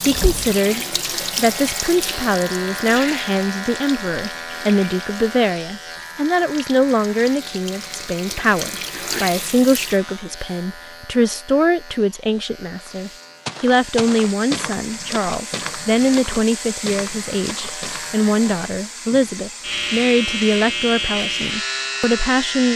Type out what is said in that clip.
He considered that this principality was now in the hands of the Emperor and the Duke of Bavaria, and that it was no longer in the King of Spain's power, by a single stroke of his pen, to restore it to its ancient master. He left only one son, Charles, then in the 25th year of his age, and one daughter, Elizabeth, married to the Elector Palatine. For the passion